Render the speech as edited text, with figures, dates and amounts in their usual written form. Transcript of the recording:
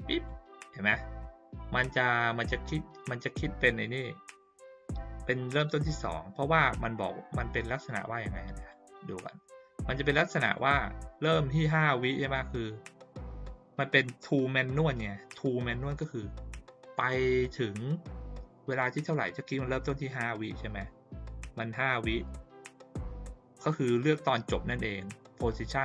ปิ๊บเห็นไหมมันจะคิดเป็นไอ้นี่เป็นเริ่มต้นที่2เพราะว่ามันบอกมันเป็นลักษณะว่าอย่างไงนะดูกันมันจะเป็นลักษณะว่าเริ่มที่5 วิใช่ไหมคือมันเป็น to manual เนี่ย to manual ก็คือไปถึงเวลาที่เท่าไหร่จะคิดมันเริ่มต้นที่5 วิใช่ไหมมัน5 วิก็คือเลือกตอนจบนั่นเอง position